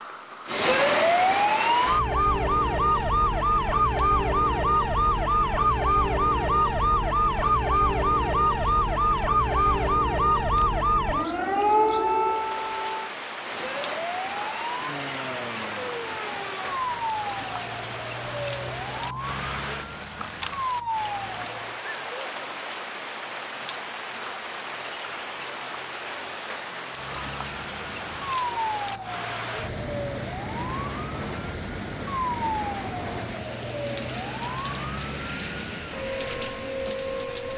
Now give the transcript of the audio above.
(no speech)